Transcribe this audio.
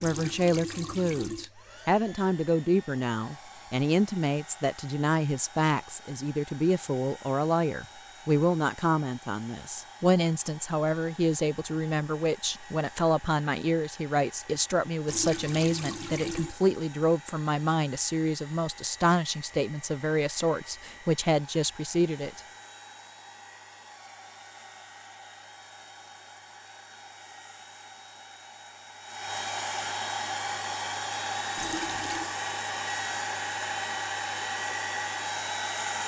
Reverend Shaler concludes, "Haven't time to go deeper now," and he intimates that to deny his facts is either to be a fool or a liar. We will not comment on this. One instance, however, he is able to remember which, when it fell upon my ears, he writes, "it struck me with such amazement that it completely drove from my mind a series of most astonishing statements of various sorts which had just preceded it."